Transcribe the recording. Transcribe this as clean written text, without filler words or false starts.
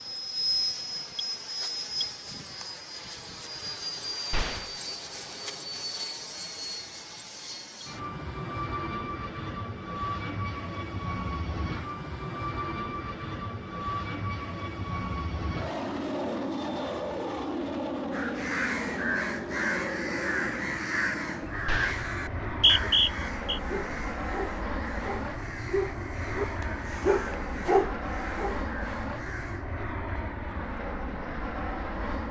(no speech)